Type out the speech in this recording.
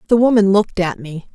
The woman looked at me.